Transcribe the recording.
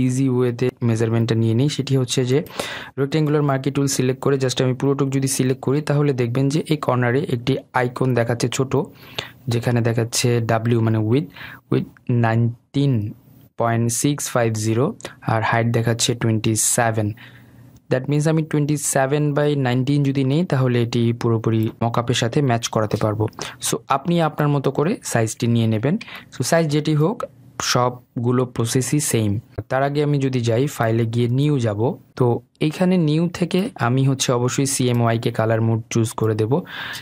Easy ওয়েতে মেজারমেন্টটা নিয়ে নিই। সেটি হচ্ছে যে রেক্ট্যাঙ্গুলার মার্কি টুল সিলেক্ট করে জাস্ট আমি পুরোটুক যদি সিলেক্ট করি তাহলে দেখবেন যে এই কর্নারে একটি আইকন দেখাচ্ছে ছোট, যেখানে দেখাচ্ছে ডাব্লিউ মানে উইথ 19.650 আর হাইট দেখাচ্ছে 27। দ্যাট মিনস আমি 27/19 যদি নেই তাহলে এটি পুরোপুরি মকআপের সাথে ম্যাচ করাতে পারবো। সো আপনি আপনার মতো করে সাইজটি নিয়ে নেবেন। সো সাইজ যেটি হোক সবগুলো প্রসেসই সেম। তার আগে আমি যদি যাই ফাইলে গিয়ে নিউ যাব, তো এইখানে নিউ থেকে আমি হচ্ছে অবশ্যই CMYK কালার মোড চুজ করে দেব।